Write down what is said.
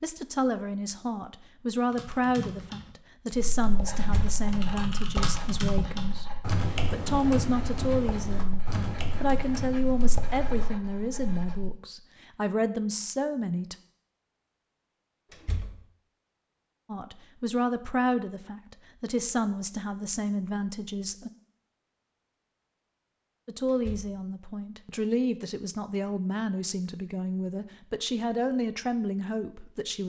Mr Tulliver in his heart was rather proud of the fact that his son was to have the same advantages as Wakem's. But Tom was not at all easy on the point. "But I can tell you almost everything there is in my books. I've read them so many times." Was rather proud of the fact that his son was to have the same advantages at all easy on the point, relieved that it was not the old man who seemed to be going with her, but she had only a trembling hope that she